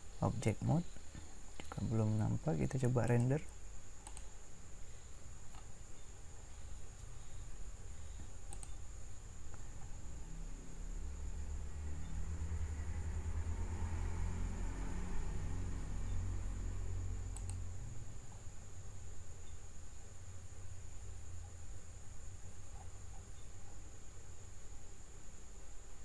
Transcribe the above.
object mode. Jika belum nampak, kita coba render.